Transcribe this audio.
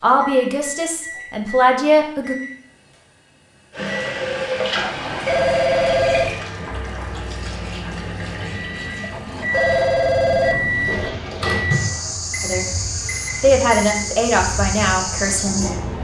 Arby Augustus and Pelagia They have had enough of Adolf by now, curse him.